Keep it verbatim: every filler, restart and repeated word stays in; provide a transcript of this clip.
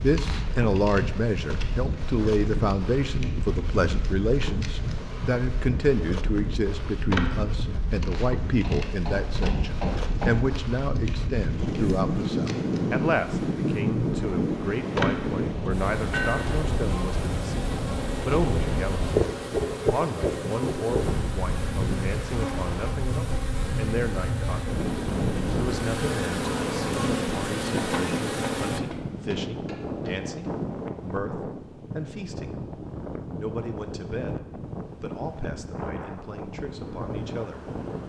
This, in a large measure, helped to lay the foundation for the pleasant relations that have continued to exist between us and the white people in that section, and which now extend throughout the South. At last, we came to a great wide plain where neither stock nor stone was to be seen, but only a galley, on which one horrible white hung dancing upon nothing at all, and their night cocktails. There was nothing there to be seen but parties of drinking, hunting, fishing, dancing, mirth, and feasting. Nobody went to bed, but all passed the night in playing tricks upon each other.